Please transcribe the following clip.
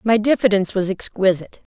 My diffidence was exquisite.